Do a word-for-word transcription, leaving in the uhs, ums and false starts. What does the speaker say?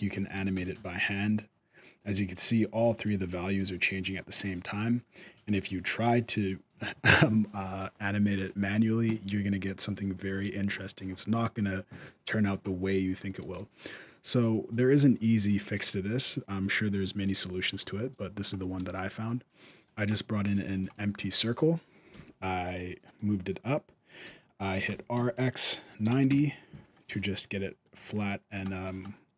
you can animate it by hand. As you can see, all three of the values are changing at the same time. And if you try to um, uh, animate it manually, you're going to get something very interesting. It's not going to turn out the way you think it will. So there is an easy fix to this. I'm sure there's many solutions to it, but this is the one that I found. I just brought in an empty circle. I moved it up. I hit R X ninety to just get it flat and um,